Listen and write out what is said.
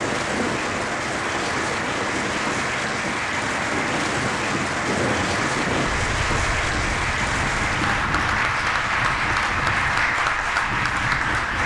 (no speech)